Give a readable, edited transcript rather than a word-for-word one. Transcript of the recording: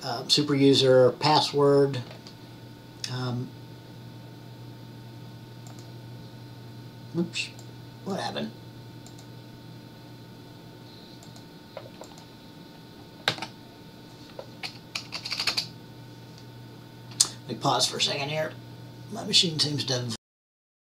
super user password. Oops, what happened? Let me pause for a second here. My machine seems to have